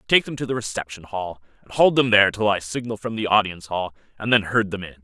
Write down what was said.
take them to the reception hall, and hold them there till I signal from the audience hall, and then herd them in.